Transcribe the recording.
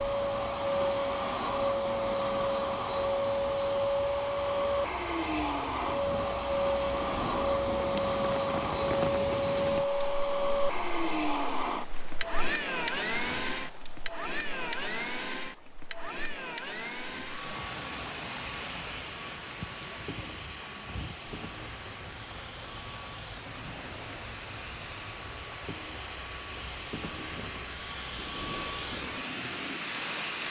(no speech)